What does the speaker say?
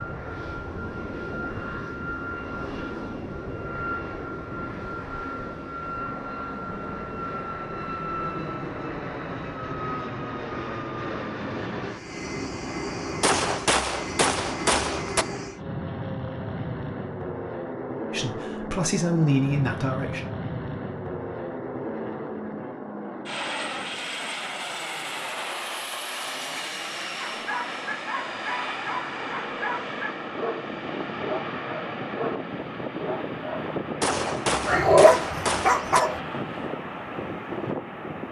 Plus his own leaning in that direction.